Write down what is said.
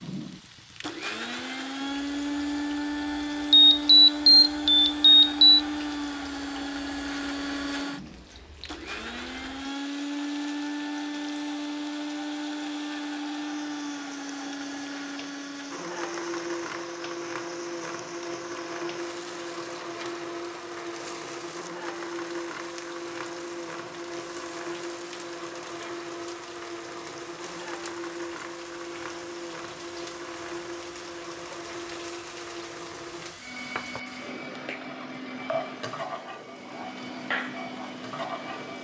(no speech)